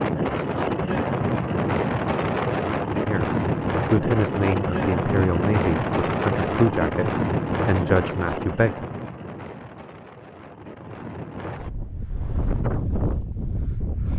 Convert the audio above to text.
Harris, Lieutenant Maine of the Imperial Navy with 100 Blue Jackets, and Judge Matthew Begg.